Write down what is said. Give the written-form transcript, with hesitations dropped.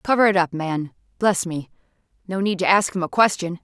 Cover it up, man. Bless me. No need to ask him a question.